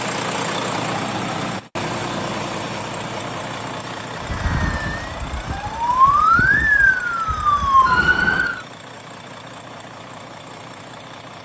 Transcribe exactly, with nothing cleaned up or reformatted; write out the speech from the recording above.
(no speech)